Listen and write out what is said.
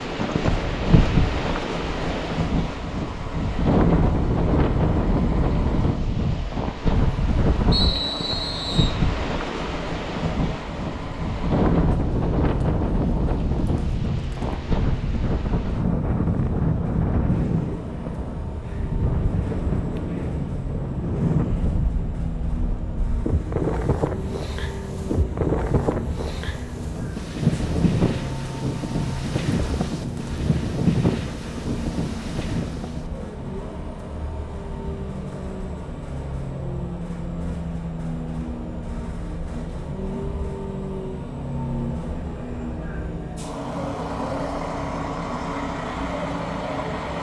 (no speech)